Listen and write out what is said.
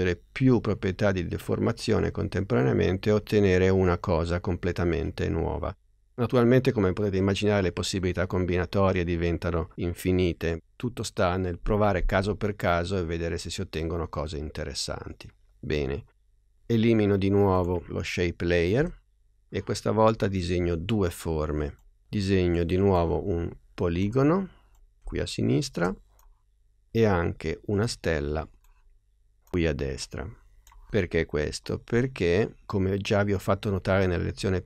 più proprietà di deformazione contemporaneamente e ottenere una cosa completamente nuova. Naturalmente, come potete immaginare, le possibilità combinatorie diventano infinite. Tutto sta nel provare caso per caso e vedere se si ottengono cose interessanti. Bene, elimino di nuovo lo shape layer e questa volta disegno due forme. Disegno di nuovo un poligono qui a sinistra e anche una stella qui a destra. Perché questo? Perché, come già vi ho fatto notare nella lezione